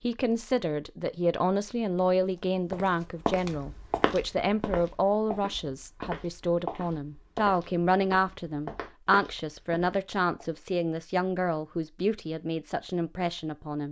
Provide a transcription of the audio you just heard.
He considered that he had honestly and loyally gained the rank of general, which the Emperor of all the Russias had bestowed upon him. Charles came running after them, anxious for another chance of seeing this young girl whose beauty had made such an impression upon him.